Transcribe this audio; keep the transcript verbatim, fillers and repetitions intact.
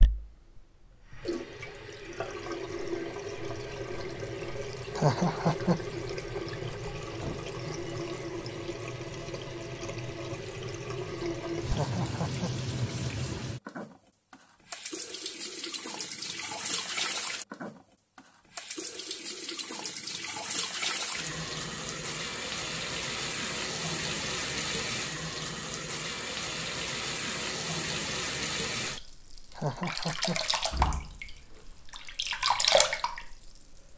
(no speech)